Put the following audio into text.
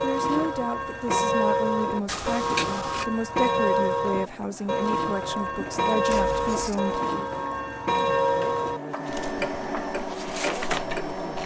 There's no doubt that this is not only the most practical, the most decorative way of housing any collection of books large enough to be so included.